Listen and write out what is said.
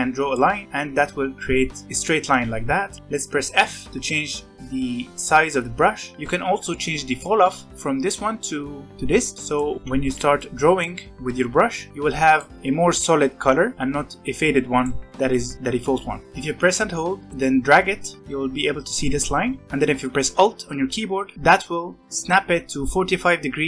and draw a line, and that will create a straight line like that. Let's press F to change the size of the brush. You can also change the fall off from this one to this, so when you start drawing with your brush you will have a more solid color and not a faded one that is the default one. If you press and hold, then drag it, you will be able to see this line, and then if you press Alt on your keyboard, that will snap it to 45 degrees